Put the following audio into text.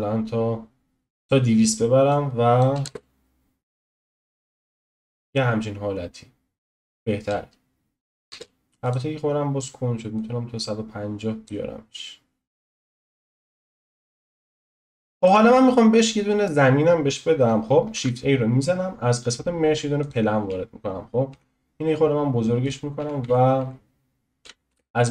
تا 200 ببرم و یه همچین حالتی بهتر. البته این خورم باز کن شد، میتونم تا 150 بیارمش. خب حالا من میخوام بهش یه دونه زمینم بهش بدم. خب شیفت ای رو میزنم، از قسمت مش یه دونه پلن وارد میکنم. خب این خورده من بزرگش میکنم و